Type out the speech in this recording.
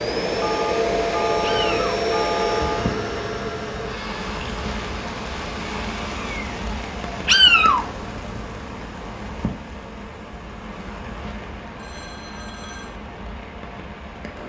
(no speech)